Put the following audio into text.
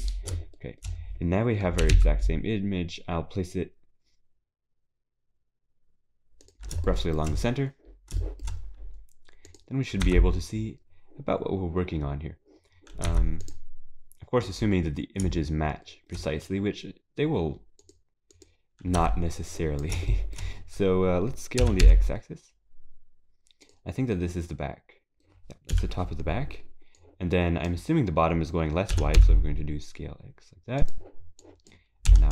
Okay, and now we have our exact same image. I'll place it roughly along the center. Then we should be able to see about what we're working on here. Of course, assuming that the images match precisely, which they will not necessarily. So let's scale on the x-axis. I think that this is the back. Yeah, that's the top of the back. And then I'm assuming the bottom is going less wide, so I'm going to do scale x like that. And now